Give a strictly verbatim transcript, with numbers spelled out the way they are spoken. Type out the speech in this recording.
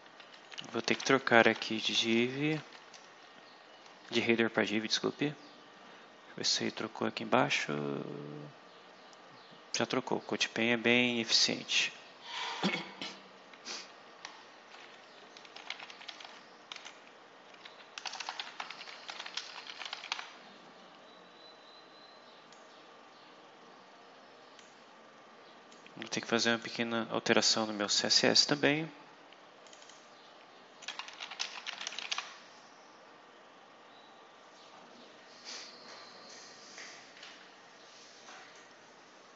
Vou ter que trocar aqui de div, de header para div, desculpe. Deixa eu ver se ele trocou aqui embaixo. Já trocou, o CodePen é bem eficiente. Vou ter que fazer uma pequena alteração no meu C S S também.